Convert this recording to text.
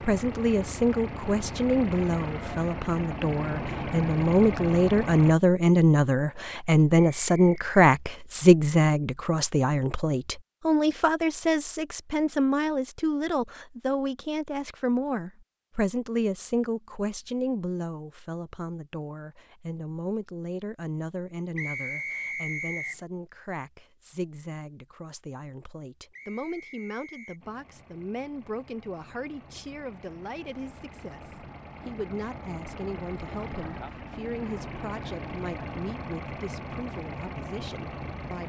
Presently a single questioning blow fell upon the door, and a moment later another and another, and then a sudden crack zigzagged across the iron plate. "Only father says 6 a mile is too little, though we can't ask for more." Presently a single questioning blow fell upon the door, and a moment later another and another, and then a sudden crack zigzagged across the iron plate. The moment he mounted the box, the men broke into a hearty cheer of delight at his success. He would not ask anyone to help him, fearing his project might meet with disapproval and opposition. By